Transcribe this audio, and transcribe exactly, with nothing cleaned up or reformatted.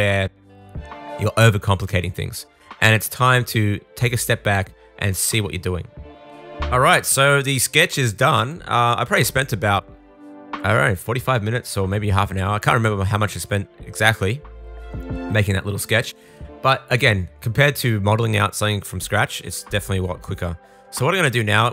where you're overcomplicating things. And it's time to take a step back and see what you're doing. All right, so the sketch is done. Uh, I probably spent about, I don't know, forty-five minutes or maybe half an hour. I can't remember how much I spent exactly making that little sketch. But again, compared to modeling out something from scratch, it's definitely a lot quicker. So what I'm going to do now